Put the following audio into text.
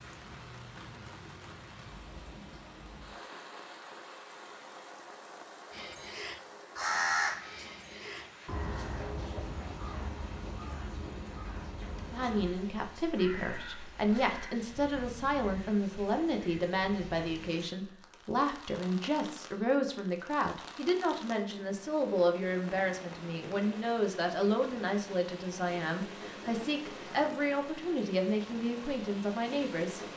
I mean, in captivity perished. And yet, instead of the silence and the solemnity demanded by the occasion, laughter and jests arose from the crowd. He did not mention a syllable of your embarrassment to me, when he knows that, alone and isolated as I am, I seek every opportunity of making the acquaintance of my neighbours.